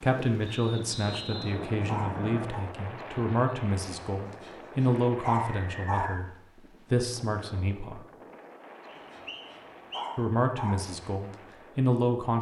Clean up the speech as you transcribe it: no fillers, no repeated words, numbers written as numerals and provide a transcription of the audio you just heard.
Captain Mitchell had snatched at the occasion of leave-taking to remark to Mrs. Gold, in a low, confidential mutter, "This marks an epoch." To remark to Mrs. Gold, in a low,